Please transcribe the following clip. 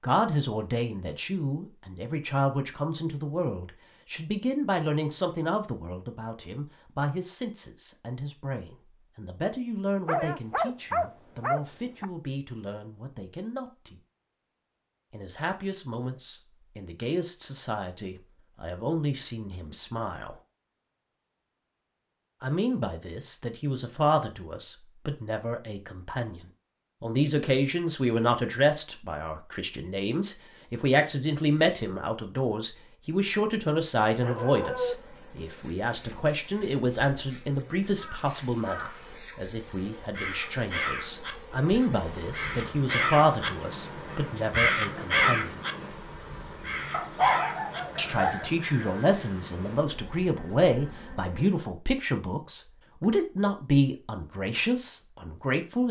God has ordained that you, and every child which comes into the world, should begin by learning something of the world about him by his senses and his brain. And the better you learn what they can teach you, the more fit you will be to learn what they cannot teach. In his happiest moments, in the gayest society, I have only seen him smile. I mean by this that he was a father to us, but never a companion. On these occasions we were not addressed by our Christian names. If we accidentally met him out of doors, he was sure to turn aside and avoid us. If we asked a question, it was answered in the briefest possible manner, as if we had been strangers. I mean by this that he was a father to us, but never a companion. Tried to teach you your lessons in the most agreeable way, by beautiful picture books, would it not be ungracious, ungrateful,